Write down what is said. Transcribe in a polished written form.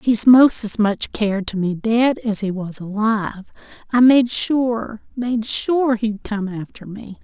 He's most as much cared to me dead as he was alive. I made sure he'd come after me.